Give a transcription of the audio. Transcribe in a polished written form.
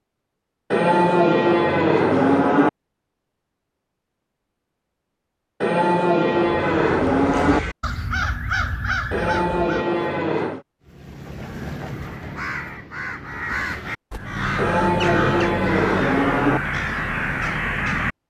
(no speech)